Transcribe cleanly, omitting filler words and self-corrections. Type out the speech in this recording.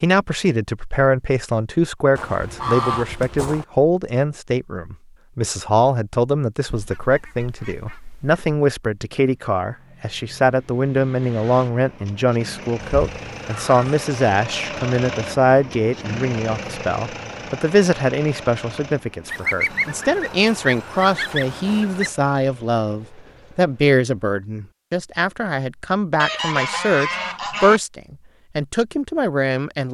He now proceeded to prepare and paste on 2 square cards, labeled respectively Hold and Stateroom. Mrs. Hall had told them that this was the correct thing to do. Nothing whispered to Katie Carr, as she sat at the window mending a long rent in Johnny's school coat, and saw Mrs. Ashe come in at the side gate and ring the office bell, that the visit had any special significance for her. Instead of answering, Crossjay heaved the sigh of love that bears a burden. Just after I had come back from my search, bursting, and took him to my room and